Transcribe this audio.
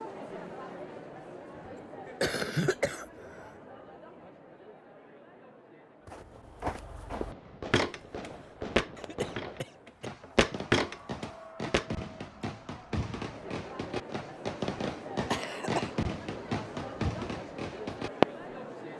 (no speech)